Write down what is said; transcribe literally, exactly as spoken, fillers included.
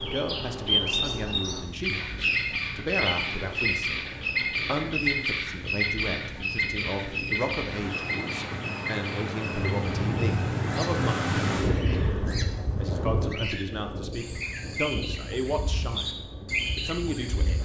Girl has to be in a sunny young mood when she wants to bear out without wincing, under the infliction of a duet consisting of the Rock of Ages and Waiting for the Robertine Thing, Love of Mine. Missus Cogton opened his mouth to speak. Don't say, what's shine? It's something you do to an egg.